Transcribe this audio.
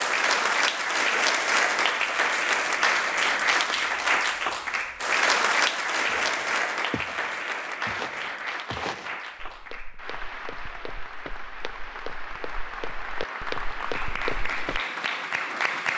(no speech)